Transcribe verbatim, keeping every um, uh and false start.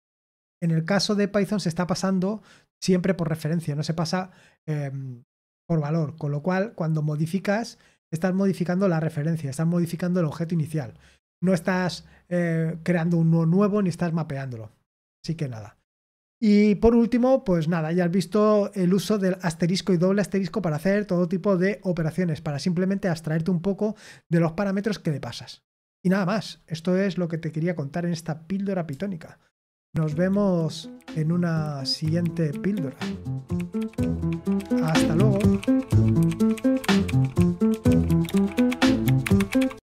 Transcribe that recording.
En el caso de Python se está pasando siempre por referencia, no se pasa eh, por valor, con lo cual cuando modificas, estás modificando la referencia, estás modificando el objeto inicial. No estás eh, creando uno nuevo ni estás mapeándolo. Así que nada. Y por último, pues nada, ya has visto el uso del asterisco y doble asterisco para hacer todo tipo de operaciones, para simplemente abstraerte un poco de los parámetros que le pasas. Y nada más, esto es lo que te quería contar en esta píldora pitónica. Nos vemos en una siguiente píldora. Hasta luego.